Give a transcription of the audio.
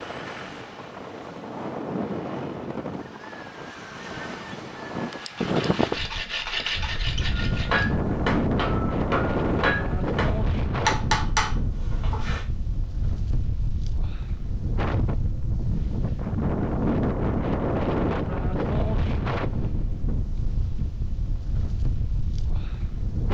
(no speech)